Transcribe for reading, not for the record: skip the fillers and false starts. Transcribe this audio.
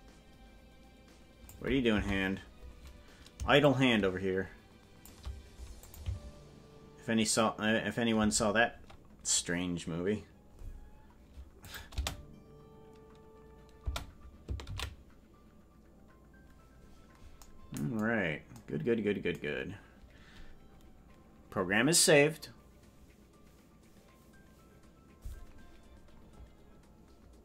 What are you doing, hand? Idle hand over here. If anyone saw that strange movie. All right. Good, good, good, good, good. Program is saved.